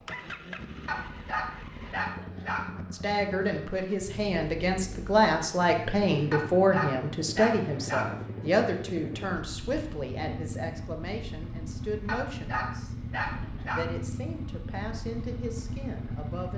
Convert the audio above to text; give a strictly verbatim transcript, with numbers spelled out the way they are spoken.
staggered and put his hand against the glass-like pane before him to steady himself. The other two turned swiftly at his exclamation and stood motionless. Then it seemed to pass into his skin above